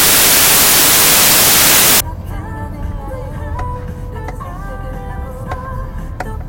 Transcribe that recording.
(no speech)